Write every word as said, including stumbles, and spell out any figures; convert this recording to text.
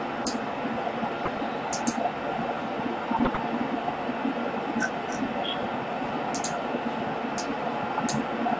(no speech)